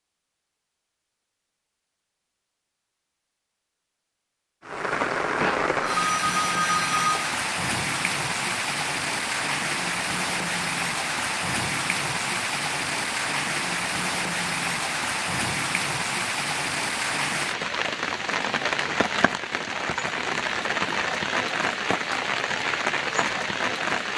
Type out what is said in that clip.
(no speech)